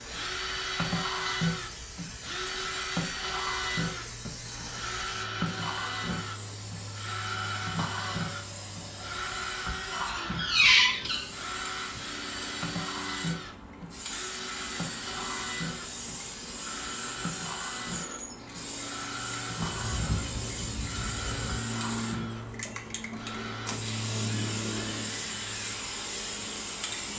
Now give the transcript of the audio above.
(no speech)